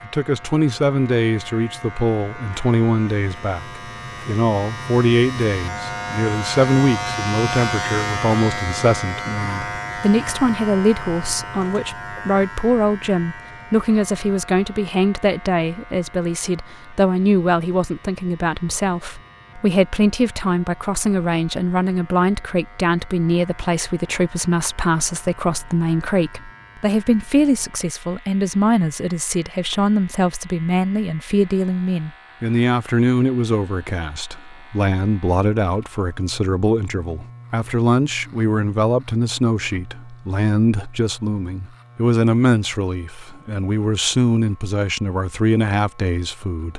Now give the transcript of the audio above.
It took us 27 days to reach the pole and 21 days back. In all, 48 days, nearly 7 weeks in low temperature with almost incessant wind. The next one had a lead horse on which rode poor old Jim, looking as if he was going to be hanged that day, as Billy said, though I knew well he wasn't thinking about himself. We had plenty of time by crossing a range and running a blind creek down to be near the place where the troopers must pass as they crossed the main creek. They have been fairly successful, and as miners, it is said, have shown themselves to be manly and fair-dealing men. In the afternoon it was overcast. Land blotted out for a considerable interval. After lunch we were enveloped in the snow sheet, land just looming. It was an immense relief, and we were soon in possession of our 3.5 days' food.